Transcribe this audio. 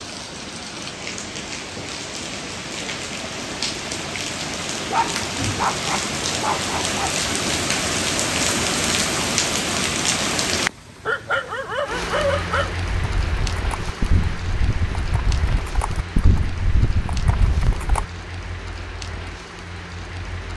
(no speech)